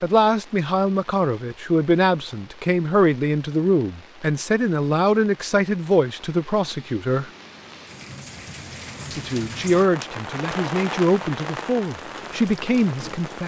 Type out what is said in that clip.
At last Mihail Makarovitch, who had been absent, came hurriedly into the room, and said in a loud and excited voice to the prosecutor, "She urged him to let his nature open to the full. She became his confessor.